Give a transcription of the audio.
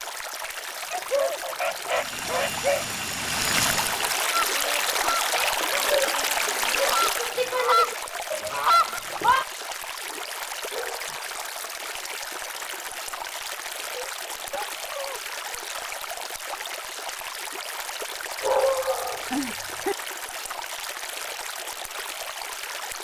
(no speech)